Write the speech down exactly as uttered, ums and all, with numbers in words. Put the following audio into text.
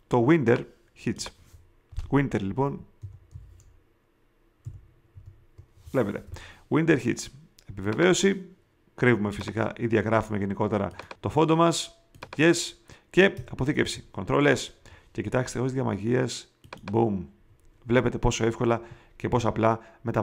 το winter hits. Winter λοιπόν, βλέπετε, winter hits, επιβεβαίωση, κρύβουμε φυσικά ή διαγράφουμε γενικότερα το φόντο μας, yes, και αποθήκευση, control S, και κοιτάξτε, ως διαμαγείας, boom, βλέπετε πόσο εύκολα και πόσο απλά με τα